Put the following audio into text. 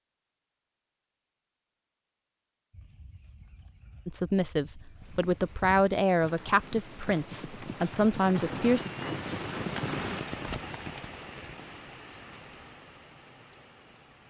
and submissive, but with the proud air of a captive prince, and sometimes a fierce...